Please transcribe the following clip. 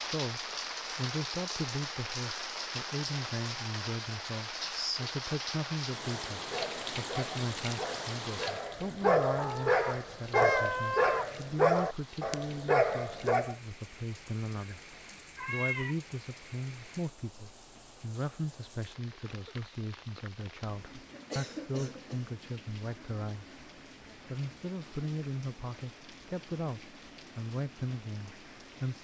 So, when they stopped to beat the horse, they ate and drank and enjoyed themselves. I could touch nothing but beauty, but kept my fast unbroken. Don't know why one's slight satellites should be more particularly associated with a place than another, though I believe this obtains with most people, in reference especially to the associations of their childhood. Black silk handkerchief and wiped her eyes, but instead of putting it in her pocket, kept it out, and wiped them again, and